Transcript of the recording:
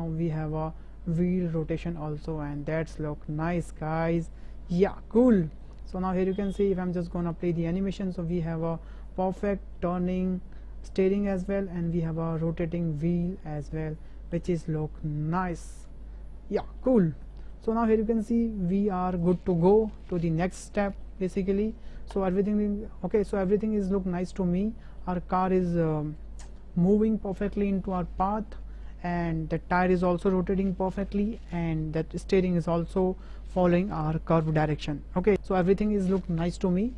we have a wheel rotation also, and that's look nice guys. Yeah, cool. So now here you can see, if I'm just gonna play the animation, so we have a perfect turning steering as well, and we have a rotating wheel as well, which is look nice. Yeah, cool. So now here you can see we are good to go to the next step basically. So everything okay, so everything is look nice to me. Our car is moving perfectly into our path, and the tire is also rotating perfectly, and that steering is also following our curve direction. Okay, so everything is look nice to me.